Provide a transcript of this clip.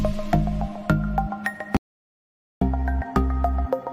(no speech)